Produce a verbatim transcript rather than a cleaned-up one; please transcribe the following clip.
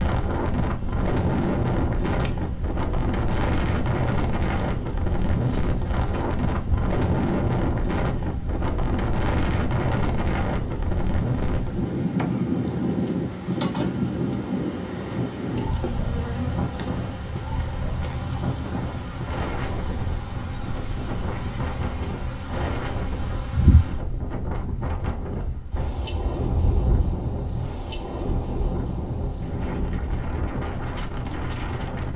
(no speech)